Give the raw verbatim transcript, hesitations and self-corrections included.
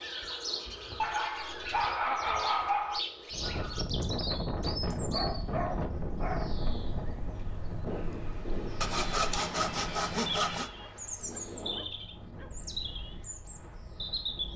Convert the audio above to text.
(no speech)